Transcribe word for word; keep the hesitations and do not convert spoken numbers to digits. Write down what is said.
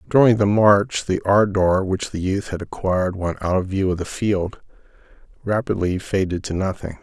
During the march, the ardor which the youth had acquired when out of view of the field rapidly faded to nothing.